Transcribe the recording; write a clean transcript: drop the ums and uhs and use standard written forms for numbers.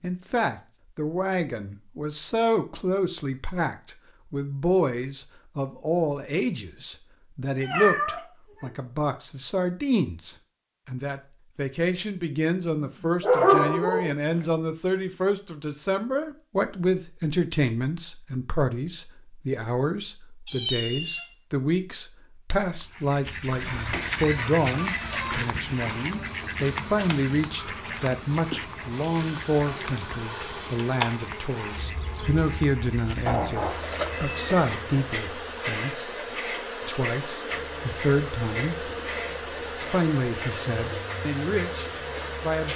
In fact, the wagon was so closely packed with boys of all ages that it looked like a box of sardines. And that vacation begins on the 1st of January and ends on the 31st of December? What with entertainments and parties, the hours, the days, the weeks passed like lightning. Toward dawn the next morning, they finally reached that much longed-for country, the land of toys. Pinocchio did not answer, but sighed deeply once, twice, the third time. Finally he said, enriched by a